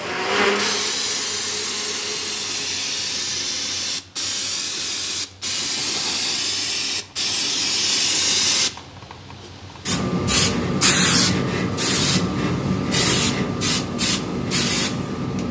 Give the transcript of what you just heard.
(no speech)